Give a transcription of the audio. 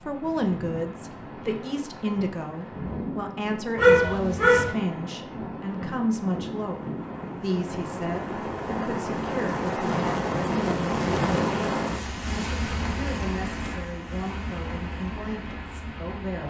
For woolen goods, the East Indigo will answer as well as the Spanish, and comes much lower. These, he said, we could secure if we had freedom in our hands, and could procure the necessary warm clothing and blankets, though very